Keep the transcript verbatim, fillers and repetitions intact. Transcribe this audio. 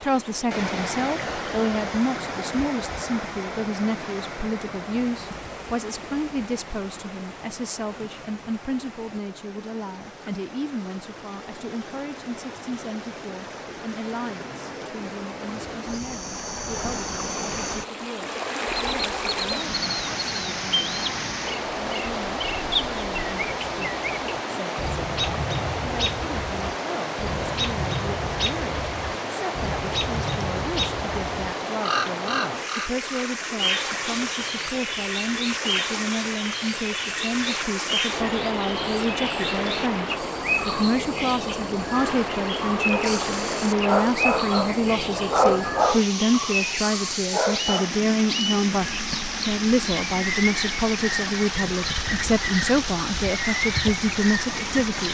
Charles the Second himself, though he had not the smallest sympathy with his nephew's political views, was as kindly disposed to him as his selfish and unprincipled nature would allow, and he even went so far as to encourage in sixteen seventy-four an alliance between him and his cousin Mary, the elder daughter of the Duke of York. However, she remained absolutely neutral. "I do not particularly understand," said Isabella, "but I cannot very well grasp any idea of yours, except that it is your wish to give back love for love." He persuaded Charles to promise his support by land and sea to the Netherlands in case the terms of peace offered by the Allies were rejected by the French. The commercial classes had been hard hit by the French invasion, and they were now suffering heavy losses at sea through the Dunkirk privateers led by the daring Jean Bart. He cared little about the domestic politics of the Republic, except in so far as they affected his diplomatic activity.